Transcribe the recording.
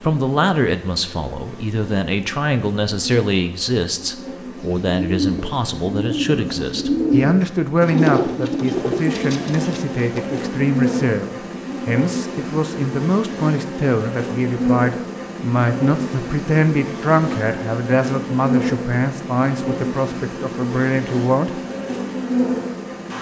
From the latter it must follow either that a triangle necessarily exists, or that it is impossible that it should exist. He understood well enough that his position necessitated extreme reserve. Hence, it was in the most modest tone that he replied, "Might not the pretended drunkard have dazzled Mother Chupin's eyes with the prospect of a brilliant reward?"